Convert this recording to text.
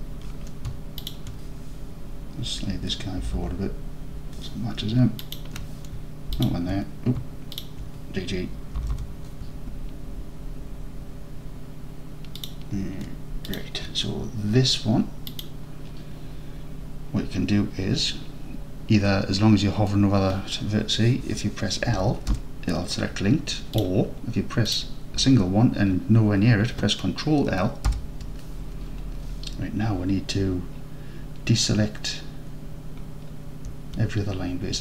Just slide this guy forward a bit so it matches him. That one there. Oh, GG. Right, so this one, what you can do is either, as long as you're hovering over the vertex, if you press L, it'll select linked, or if you press a single one and nowhere near it, press Control L. Right, now we need to deselect every other line basically.